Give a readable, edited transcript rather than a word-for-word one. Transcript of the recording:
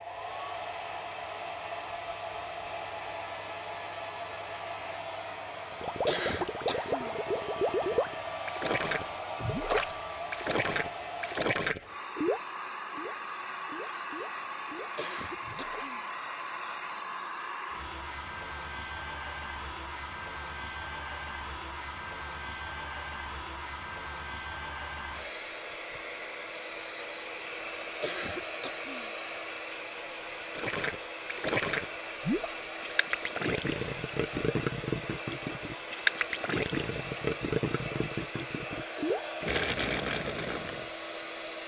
(no speech)